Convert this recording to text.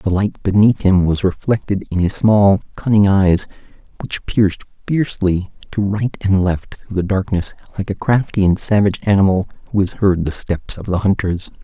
The light beneath him was reflected in his small, cunning eyes, which pierced fiercely to right and left through the darkness like a crafty and savage animal who has heard the steps of the hunters.